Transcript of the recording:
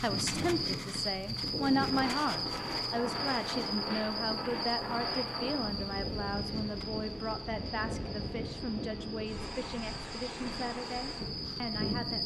I was tempted to say, why not my heart? I was glad she didn't know how good that heart did feel under my blouse when the boy brought that basket of fish from Judge Wade's fishing expedition Saturday. And I had that